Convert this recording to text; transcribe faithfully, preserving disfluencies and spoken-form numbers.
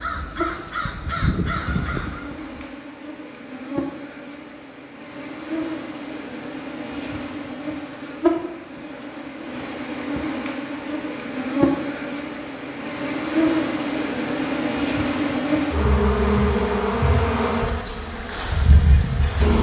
(no speech)